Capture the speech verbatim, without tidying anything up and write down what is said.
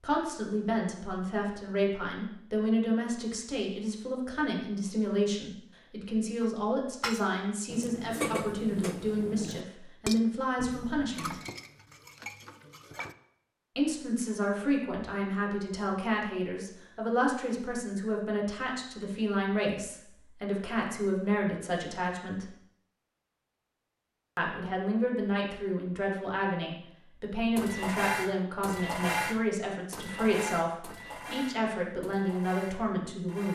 Constantly bent upon theft and rapine, though in a domestic state it is full of cunning and dissimulation. It conceals all its designs, seizes every opportunity of doing mischief, and then flies from punishment. Instances are frequent, I am happy to tell cat-haters, of illustrious persons who have been attached to the feline race, and of cats who have merited such attachment. It had lingered the night through in dreadful agony, the pain of its entrapped limb causing it to make furious efforts to free itself, each effort but lending another torment to the wound.